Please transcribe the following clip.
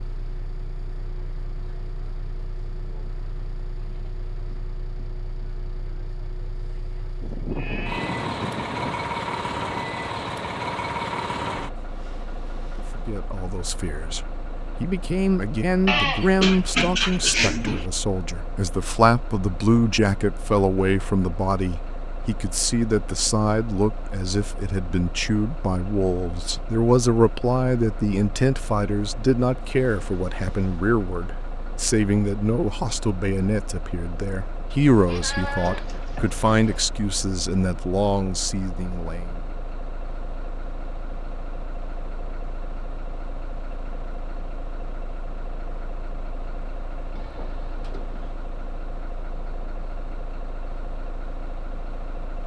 Forget all those fears. He became again the grim, stalking specter of a soldier. As the flap of the blue jacket fell away from the body, he could see that the side looked as if it had been chewed by wolves. There was a reply that the intent fighters did not care for what happened rearward, saving that no hostile bayonets appeared there. Heroes, he thought, could find excuses in that long, seething lane.